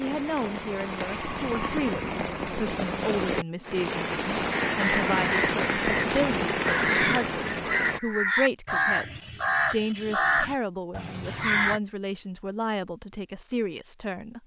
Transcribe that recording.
He had known here and there 2 or 3 women, persons older than Miss Daisy, and provided certain possibilities for husbands, who were great coquettes, dangerous, terrible women with whom one's relations were liable to take a serious turn.